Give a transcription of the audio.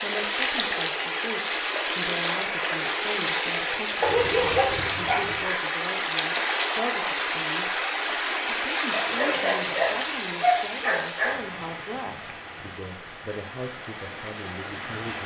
For my second quest was reached, and they alighted from the train before the comfortable car, and threw the horses away from them. Fergus exclaimed, "It doesn't seem to me that travelling in a stable is very hard work." "But the housekeeper found me living